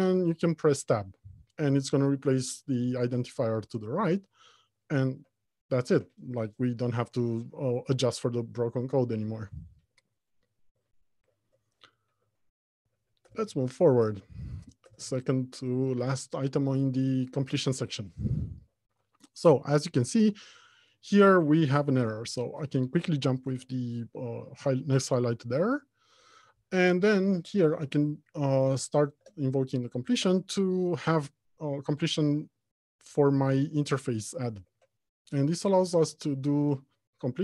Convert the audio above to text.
And you can press tab, and it's going to replace the identifier to the right. And that's it. Like, we don't have to adjust for the broken code anymore. Let's move forward. Second to last item in the completion section. So as you can see, here we have an error. So I can quickly jump with the next highlighted error. And then here I can start invoking the completion to have completion for my interface added. And this allows us to do